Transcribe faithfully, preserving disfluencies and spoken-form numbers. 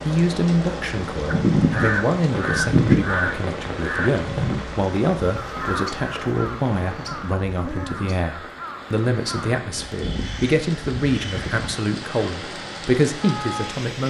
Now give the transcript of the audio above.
He used an induction coil, having one end of the secondary wire connected with the earth, while the other was attached to a wire running up into the air, the limits of the atmosphere. We get into the region of absolute cold, because heat is atomic motion.